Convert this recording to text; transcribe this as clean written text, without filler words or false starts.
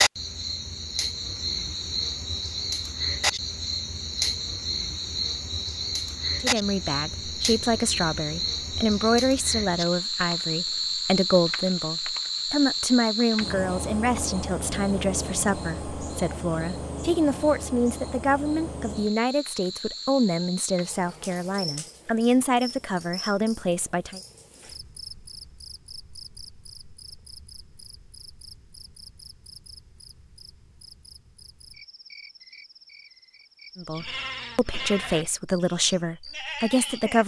Emery bag, shaped like a strawberry, an embroidery stiletto of ivory, and a gold thimble. "Come up to my room, girls, and rest until it's time to dress for supper," said Flora. "Taking the forts means that the government of the United States would own them instead of South Carolina." On the inside of the cover, held in place by tiny... pictured face with a little shiver. "I guess that the government